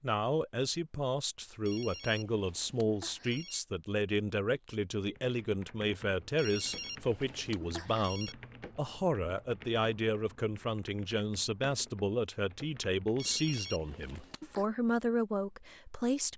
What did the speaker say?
Now, as he passed through a tangle of small streets that led indirectly to the elegant Mayfair terrace for which he was bound, a horror at the idea of confronting Joan Sebastable at her tea-table seized on him. Before her mother awoke, placed